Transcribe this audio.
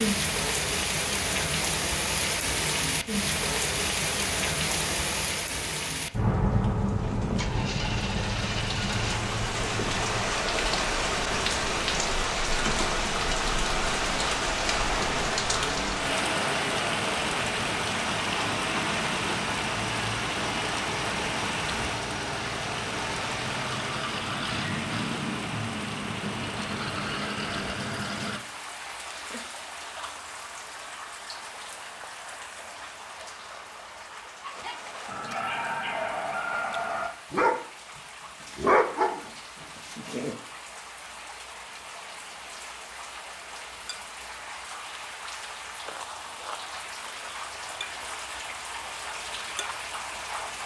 (no speech)